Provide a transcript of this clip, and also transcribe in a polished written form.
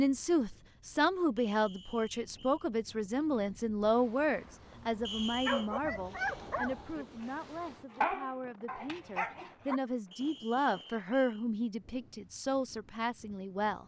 In sooth, some who beheld the portrait spoke of its resemblance in low words, as of a mighty marvel, and approved not less of the power of the painter than of his deep love for her whom he depicted so surpassingly well.